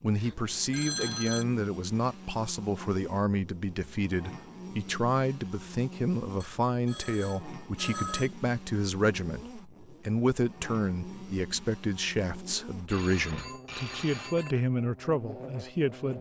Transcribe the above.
When he perceived again that it was not possible for the army to be defeated, he tried to bethink him of a fine tale which he could take back to his regiment, and with it turn the expected shafts of derision. She had fled to him in her trouble, as he had fled